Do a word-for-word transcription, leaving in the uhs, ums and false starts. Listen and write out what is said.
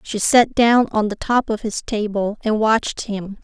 She sat down on the top of his table and watched him.